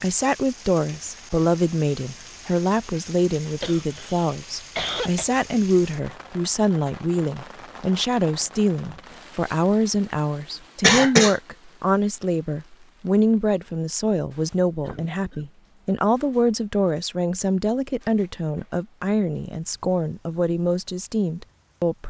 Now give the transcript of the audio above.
I sat with Doris, beloved maiden. Her lap was laden with wreathed flowers. I sat and wooed her through sunlight wheeling and shadows stealing for hours and hours. To him work, honest labor, winning bread from the soil was noble and happy. In all the words of Doris rang some delicate undertone of irony and scorn of what he most esteemed.